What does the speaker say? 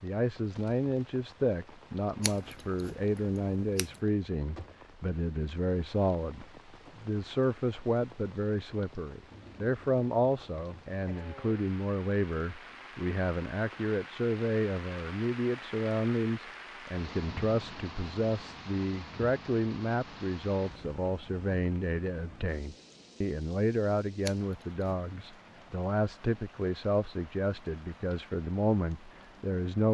The ice is 9 inches thick, not much for 8 or 9 days freezing, but it is very solid. The surface wet but very slippery. Therefrom also, and including more labor, we have an accurate survey of our immediate surroundings and can trust to possess the correctly mapped results of all surveying data obtained. And later out again with the dogs, the last typically self-suggested because for the moment there is no